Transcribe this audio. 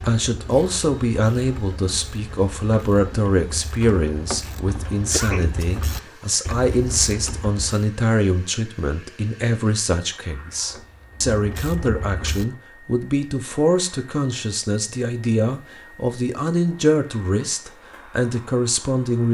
I should also be unable to speak of laboratory experience with insanity, as I insist on sanitarium treatment in every such case. Necessary counteraction would be to force to consciousness the idea of the uninjured wrist and the corresponding